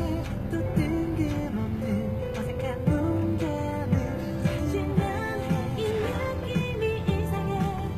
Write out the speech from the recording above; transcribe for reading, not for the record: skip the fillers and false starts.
(no speech)